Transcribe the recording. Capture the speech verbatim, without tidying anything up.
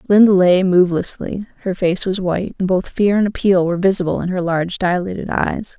Linda lay movelessly. Her face was white, and both fear and appeal were visible in her large, dilated eyes.